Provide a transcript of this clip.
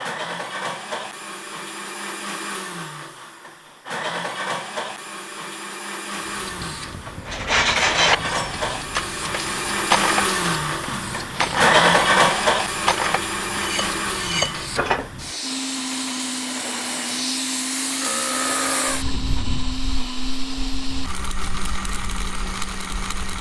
(no speech)